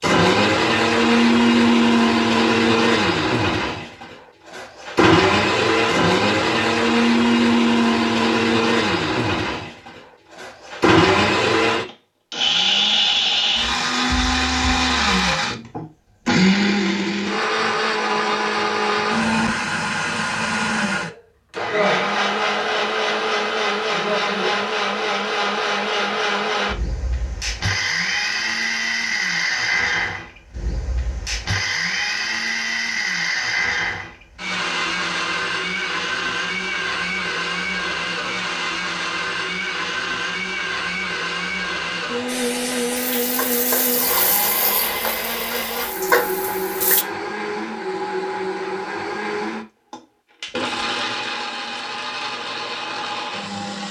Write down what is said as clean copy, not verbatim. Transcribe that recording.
(no speech)